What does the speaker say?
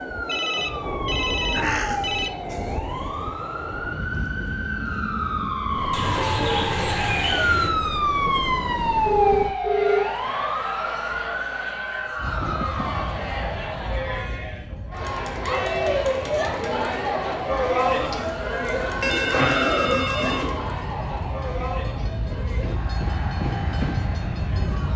(no speech)